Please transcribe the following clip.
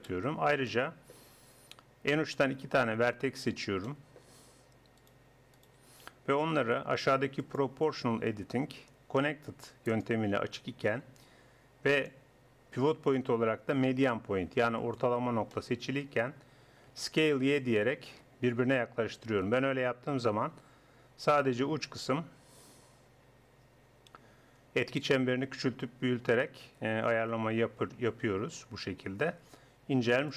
diyorum. Ayrıca en uçtan 2 tane vertex seçiyorum. Ve onları aşağıdaki Proportional Editing Connected yöntemiyle açık iken ve pivot point olarak da median point yani ortalama nokta seçiliyken Scale Y diyerek birbirine yaklaştırıyorum. Ben öyle yaptığım zaman sadece uç kısım etki çemberini küçültüp büyüterek ayarlamayı yapıyoruz bu şekilde. İncelmiş